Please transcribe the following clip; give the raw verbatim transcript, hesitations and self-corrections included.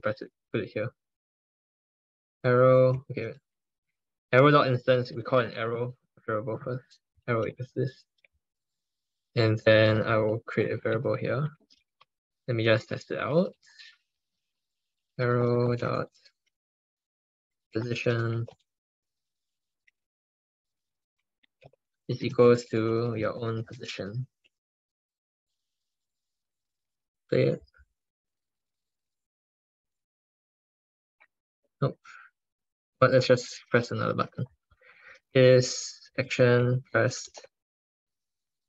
press it, put it here. Arrow, okay. Arrow dot instance, we call it an arrow variable first. Arrow equals this. And then I will create a variable here. Let me just test it out. Arrow dot position is equals to your own position. Play it. Nope. But let's just press another button. Is action pressed